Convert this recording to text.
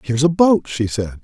"Here's a boat," she said.